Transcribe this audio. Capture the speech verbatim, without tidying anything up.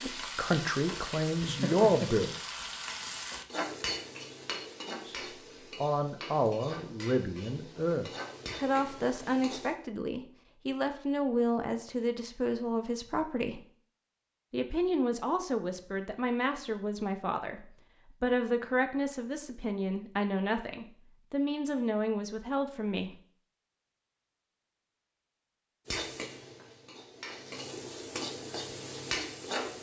country claims your bill on our Libyan earth? Cut off thus unexpectedly, he left no will as to the disposal of his property. The opinion was also whispered that my master was my father, but of the correctness of this opinion I know nothing. The means of knowing was withheld from me.